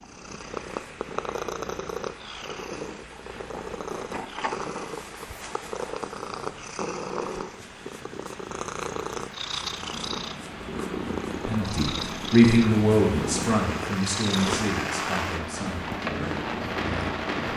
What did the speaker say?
leaving the world that sprung from the stormy seas back outside.